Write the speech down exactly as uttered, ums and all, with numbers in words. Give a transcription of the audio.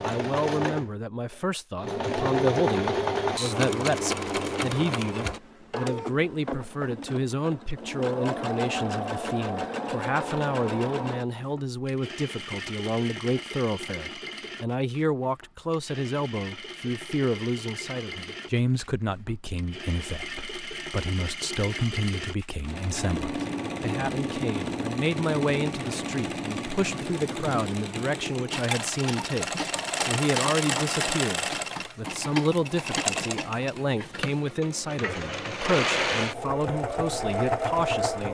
I well remember that my first thought, upon beholding it, was that Lettsk, had he viewed it, would have greatly preferred it to his own pictorial incarnations of the fiend. For half an hour the old man held his way with difficulty along the great thoroughfare, and I here walked close at his elbow through fear of losing sight of him. James could not be king in effect, but he must still continue to be king in semblance. The hat and cane, I made my way into the street and pushed through the crowd in the direction which I had seen him take, for he had already disappeared. With some little difficulty, I at length came within sight of him, approached and followed him closely yet cautiously